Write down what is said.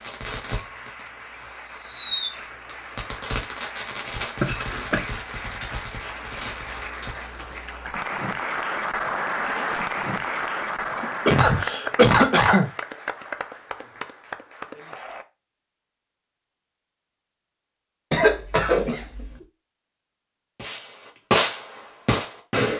(no speech)